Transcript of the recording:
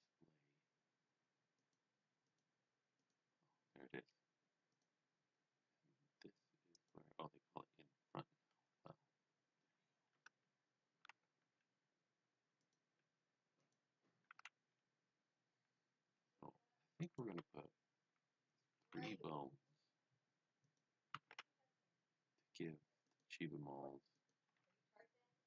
There it is. And this is where, oh, they call it in front now. So I think we're going to put 3 bones to give the Chiba Malls